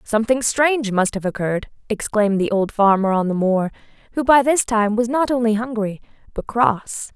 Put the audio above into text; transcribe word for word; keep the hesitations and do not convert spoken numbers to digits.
"Something strange must have occurred," exclaimed the old farmer on the moor, who by this time was not only hungry, but cross.